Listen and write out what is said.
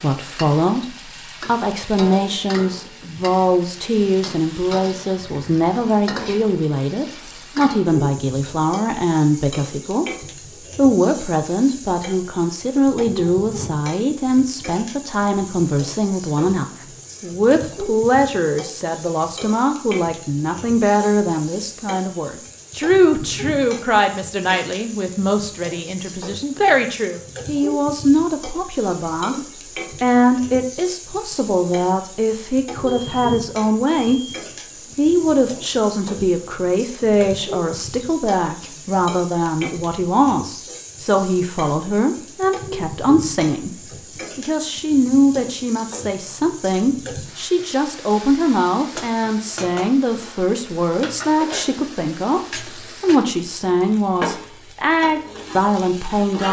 what followed of explanations, vows, tears and embraces was never very clearly related, not even by Gilliflower and Becafico, who were present but who considerately drew aside and spent the time in conversing with one another. "With pleasure," said Belostoma, who liked nothing better than this kind of work. "True, true," cried Mr. Knightley, with most ready interposition. "Very true." He was not a popular bard, and it is possible that if he could have had his own way, he would have chosen to be a crayfish or a stickleback rather than what he was. So he followed her and kept on singing. Because she knew that she must say something, she just opened her mouth and sang the first words that she could think of. And what she sang was, "A violent pain